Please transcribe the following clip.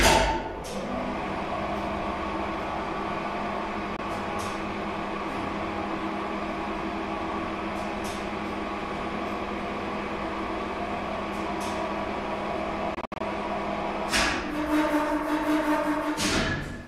(no speech)